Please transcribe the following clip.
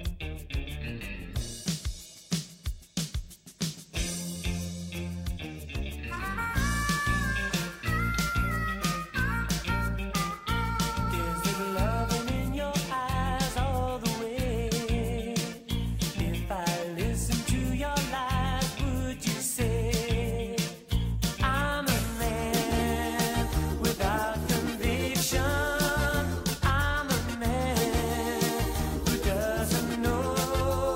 (no speech)